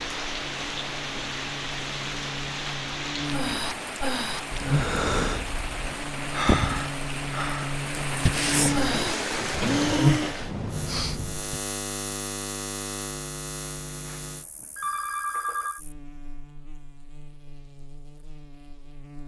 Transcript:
(no speech)